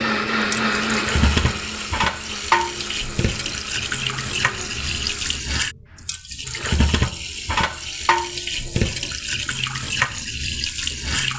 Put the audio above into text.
(no speech)